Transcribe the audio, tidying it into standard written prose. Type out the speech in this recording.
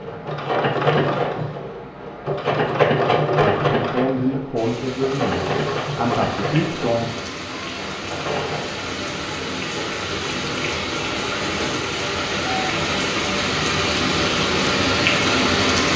Formed in the corners of the room and back to each joint.